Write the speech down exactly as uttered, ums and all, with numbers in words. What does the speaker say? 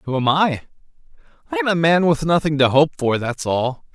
Who am I? I am a man with nothing to hope for, that's all.